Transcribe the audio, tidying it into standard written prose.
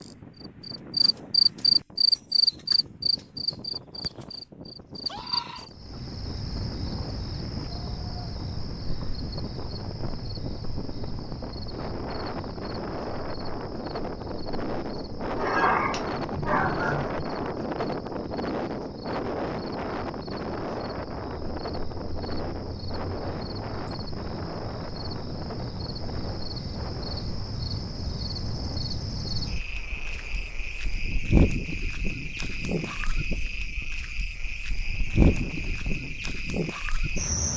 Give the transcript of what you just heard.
(no speech)